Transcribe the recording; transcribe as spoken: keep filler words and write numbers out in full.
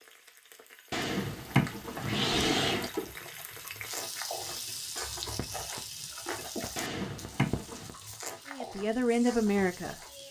At the other end of America,